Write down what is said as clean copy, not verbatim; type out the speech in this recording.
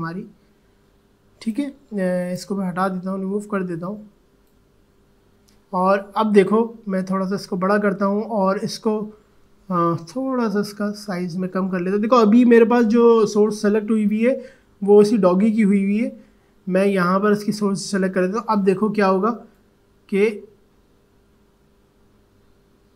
हमारी, ठीक है। इसको मैं हटा देता हूँ, रिमूव कर देता हूँ। और अब देखो मैं थोड़ा सा इसको बड़ा करता हूँ और इसको थोड़ा सा इसका साइज़ में कम कर लेता हूँ। देखो अभी मेरे पास जो सोर्स सेलेक्ट हुई हुई है वो इसी डॉगी की हुई हुई है। मैं यहाँ पर इसकी सोर्स सेलेक्ट कर देता हूँ। अब देखो क्या होगा कि